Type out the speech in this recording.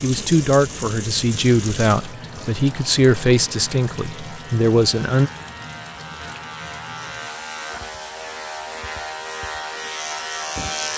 It was too dark for her to see Jude without, but he could see her face distinctly, and there was an